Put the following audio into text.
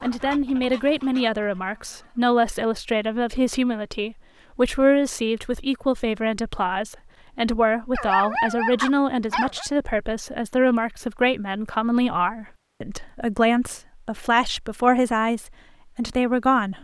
And then he made a great many other remarks, no less illustrative of his humility, which were received with equal favour and applause, and were, withal, as original and as much to the purpose as the remarks of great men commonly are. A glance, a flash before his eyes, and they were gone.